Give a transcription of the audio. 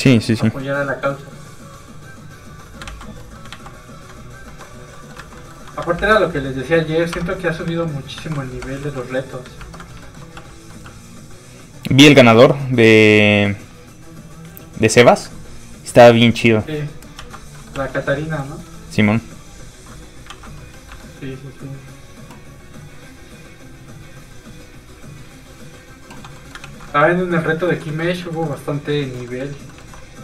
Sí. Apoyar a la causa. Aparte era lo que les decía ayer, siento que ha subido muchísimo el nivel de los retos. Vi el ganador de Sebas. Estaba bien chido. Sí. La Catarina, ¿no? Simón. Sí. Saben, en el reto de Kimesh hubo bastante nivel.